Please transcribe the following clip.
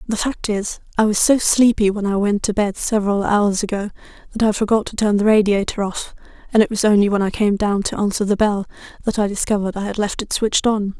The fact is, I was so sleepy when I went to bed several hours ago that I forgot to turn the radiator off, and it was only when I came down to answer the bell that I discovered I had left it switched on.